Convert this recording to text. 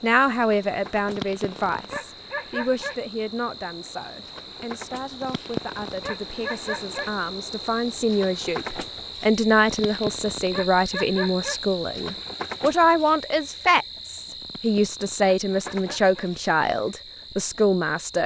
Now, however, at Bounderby's advice, he wished that he had not done so, and started off with the other to the Pegasus's Arms to find Senor Jupe, and deny to little Sissy the right of any more schooling. "What I want is facts," he used to say to Mr. Machocomchild, the schoolmaster,